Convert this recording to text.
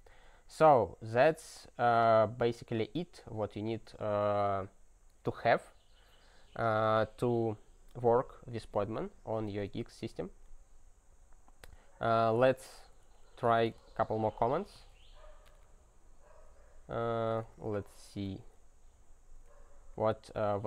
So that's basically it, what you need to have to work with Podman on your Gix system. Let's try a couple more comments. Let's see what